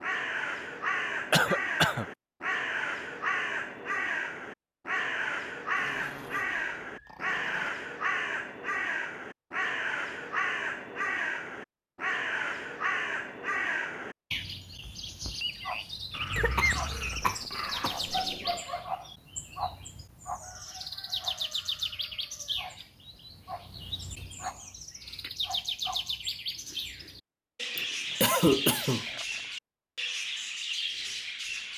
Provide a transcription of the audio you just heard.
(no speech)